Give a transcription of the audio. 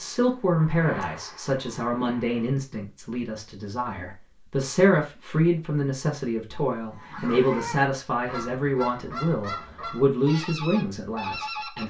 silkworm paradise, such as our mundane instincts lead us to desire, the seraph, freed from the necessity of toil, and able to satisfy his every want at will, would lose his wings at last, and